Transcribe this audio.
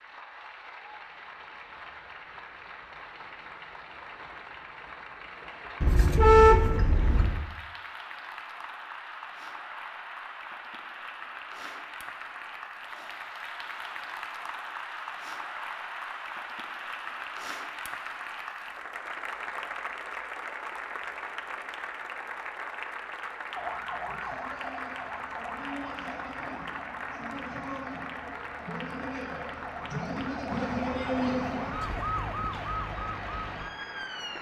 (no speech)